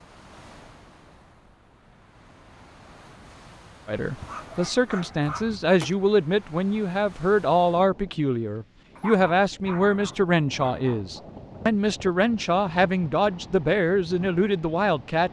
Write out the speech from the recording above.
The circumstances, as you will admit when you have heard all, are peculiar. You have asked me where Mr. Renshaw is. And Mr. Renshaw, having dodged the bears and eluded the wildcat,